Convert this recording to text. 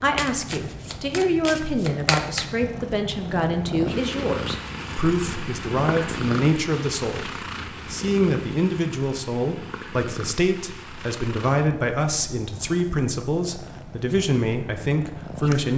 I ask you to hear your opinion about the scrape the bench have got into is yours. Proof is derived from the nature of the soul, seeing that the individual soul, like the state, has been divided by us into 3 principles. The division may, I think, furnish a